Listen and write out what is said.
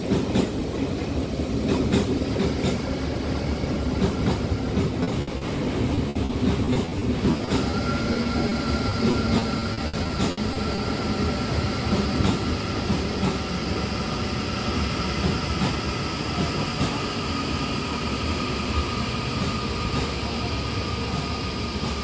(no speech)